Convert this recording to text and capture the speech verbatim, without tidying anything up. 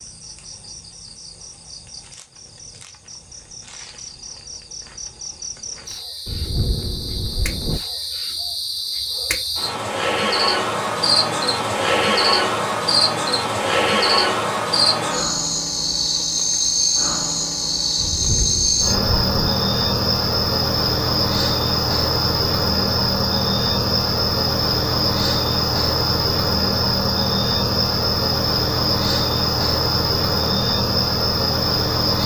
(no speech)